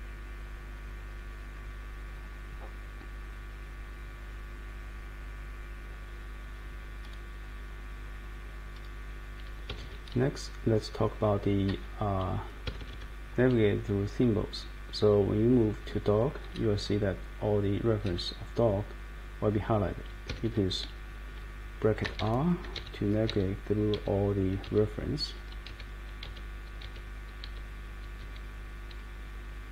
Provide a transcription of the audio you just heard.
Next, let's talk about the navigate through symbols. So when you move to dog, you will see that all the reference of dog will be highlighted. You can use bracket R to navigate through all the reference.